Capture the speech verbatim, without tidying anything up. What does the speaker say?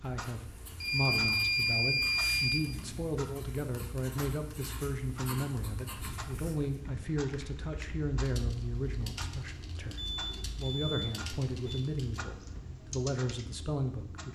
I have modernized the ballad, indeed spoiled it altogether, for I've made up this version from the memory of it, with only, I fear, just a touch here and there of the original expression term, while the other hand pointed with a knitting needle to the letters of the spelling book, which